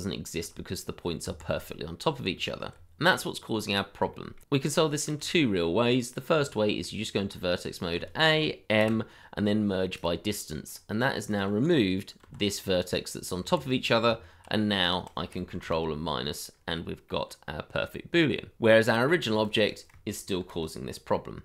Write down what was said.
doesn't exist because the points are perfectly on top of each other. And that's what's causing our problem. We can solve this in two real ways. The first way is you just go into vertex mode A, M, and then merge by distance. And that has now removed this vertex that's on top of each other, and now I can control a minus, and we've got our perfect Boolean. Whereas our original object is still causing this problem.